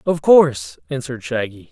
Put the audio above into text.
"Of course," answered Shaggy.